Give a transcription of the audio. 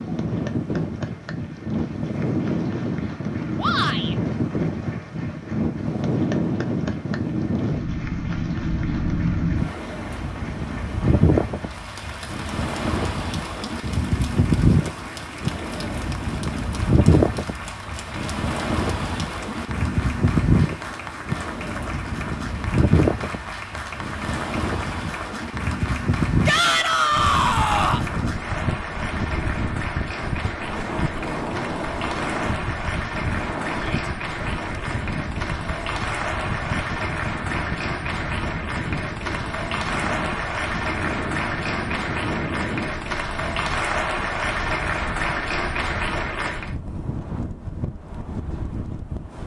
Why?